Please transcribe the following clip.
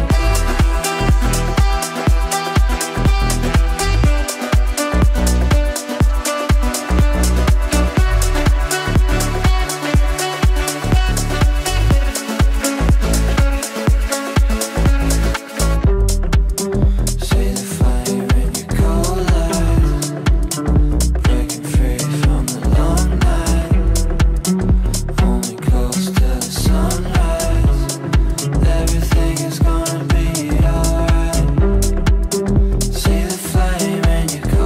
(no speech)